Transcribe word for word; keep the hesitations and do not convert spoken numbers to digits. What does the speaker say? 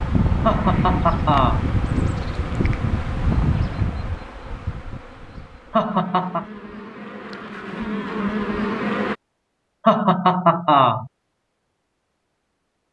(no speech)